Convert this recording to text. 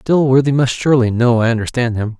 Dilworthy must surely know I understand him.